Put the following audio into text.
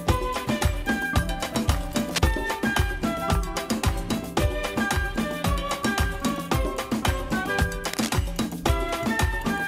(no speech)